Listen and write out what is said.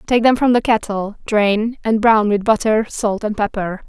Take them from the kettle, drain, and brown with butter, salt and pepper.